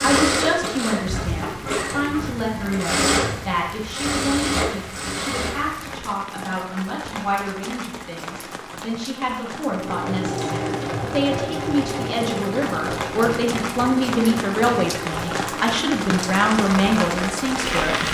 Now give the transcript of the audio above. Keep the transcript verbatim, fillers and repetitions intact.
I was just, you understand, trying to let her know that if she was going to speak, she would have to talk about a much wider range of things than she had before thought necessary. If they had taken me to the edge of a river, or if they had flung me beneath a railway train, I should have been drowned or mangled in the same spirit.